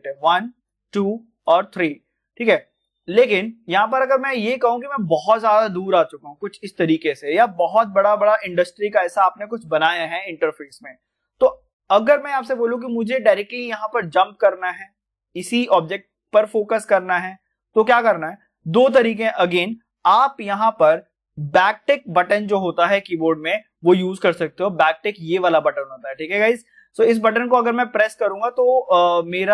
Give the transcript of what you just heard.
1, 2 और 3, ठीक है। लेकिन यहाँ पर अगर मैं ये कहूँ कि मैं बहुत ज्यादा दूर आ चुका हूँ कुछ इस तरीके से, या बहुत बड़ा इंडस्ट्री का ऐसा आपने कुछ बनाया है इंटरफेस में, तो अगर मैं आपसे बोलूँ कि मुझे डायरेक्टली यहाँ पर जंप करना है, इसी ऑब्जेक्ट पर फोकस करना है, तो क्या करना है, 2 तरीके हैं। अगेन आप यहाँ पर बैकटिक बटन जो होता है कीबोर्ड में वो यूज कर सकते हो। बैकटिक ये वाला बटन होता है, ठीक है गाइस। सो इस बटन को अगर मैं प्रेस करूंगा तो मेरा